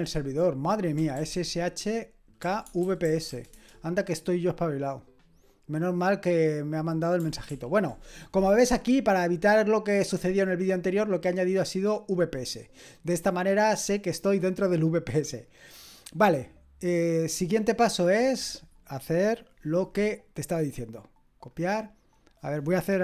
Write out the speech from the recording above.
el servidor. Madre mía, SSH-KVPS. Anda que estoy yo espabilado. Menos mal que me ha mandado el mensajito. Bueno, como ves aquí, para evitar lo que sucedió en el vídeo anterior, lo que he añadido ha sido VPS. De esta manera sé que estoy dentro del VPS. Vale, siguiente paso es hacer lo que te estaba diciendo. Copiar. A ver, voy a hacer